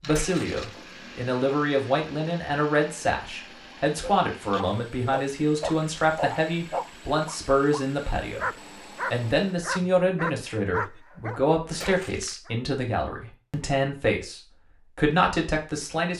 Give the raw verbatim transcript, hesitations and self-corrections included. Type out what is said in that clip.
Basilio, in a livery of white linen and a red sash, had squatted for a moment behind his heels to unstrap the heavy, blunt spurs in the patio, and then the Signor Administrator would go up the staircase into the gallery. The tan face could not detect the slightest